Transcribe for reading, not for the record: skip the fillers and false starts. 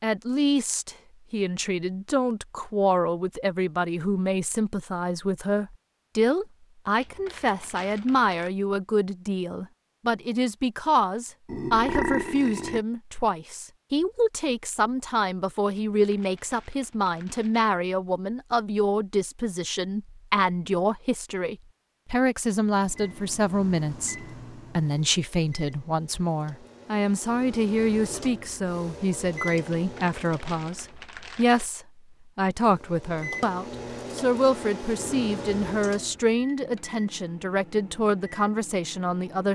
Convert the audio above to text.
At least, he entreated, don't quarrel with everybody who may sympathize with her. Dill, I confess I admire you a good deal, but it is because I have refused him twice. He will take some time before he really makes up his mind to marry a woman of your disposition and your history. Paroxysm lasted for several minutes, and then she fainted once more. I am sorry to hear you speak so, he said gravely, after a pause. Yes, I talked with her. Sir Wilfrid perceived in her a strained attention directed toward the conversation on the other